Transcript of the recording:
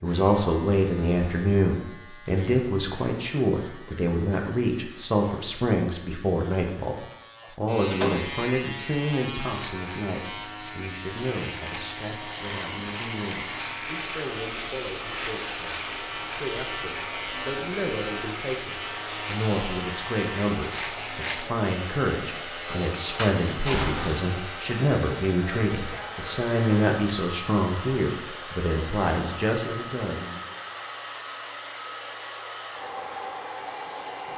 It was also late in the afternoon, and Dick was quite sure that they would not reach Sulphur Springs before nightfall. All of you would find it extremely possible tonight, and you should know how to step without moving in. These things follow unfortunately. Free access, but no one will be taken. The North, with its great numbers, its fine courage, and its splendid patriotism, should never be retreating. The sign may not be so strong here, but it applies just as it does in